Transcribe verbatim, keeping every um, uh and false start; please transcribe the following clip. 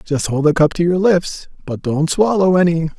Just hold the cup to your lips, but don't swallow any.